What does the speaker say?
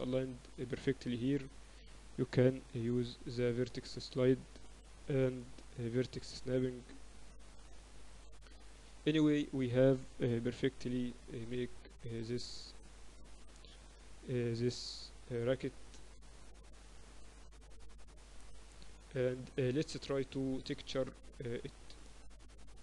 aligned perfectly here, you can use the vertex slide and vertex snapping. Anyway, we have perfectly make this racket, and let's try to texture it.